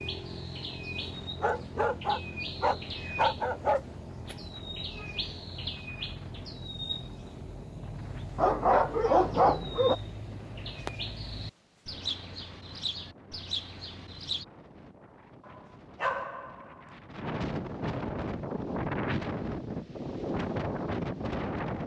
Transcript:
(no speech)